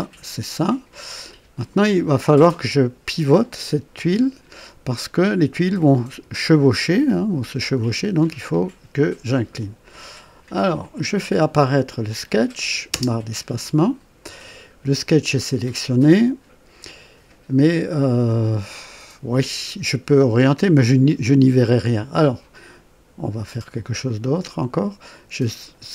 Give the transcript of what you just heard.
c'est ça. Maintenant, il va falloir que je pivote cette tuile parce que les tuiles vont chevaucher, vont se chevaucher, donc il faut que j'incline. Alors, je fais apparaître le sketch, barre d'espacement. Le sketch est sélectionné, mais oui, je peux orienter, mais je n'y verrai rien. Alors, on va faire quelque chose d'autre encore. Je